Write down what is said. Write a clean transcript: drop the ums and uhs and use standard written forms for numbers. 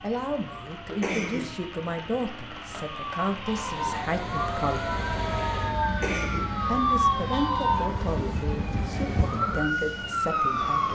Allow me to introduce you to my daughter, said the Countess with heightened color. And with parental authority, Superintendent Seppi